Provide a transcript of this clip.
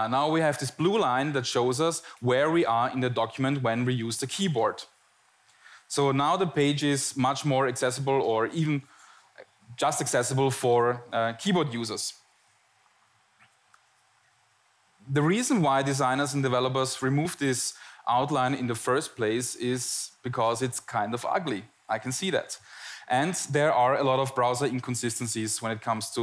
Now we have this blue line that shows us where we are in the document when we use the keyboard. So now the page is much more accessible, or even just accessible for keyboard users. The reason why designers and developers remove this outline in the first place is because it's kind of ugly. I can see that. And there are a lot of browser inconsistencies when it comes to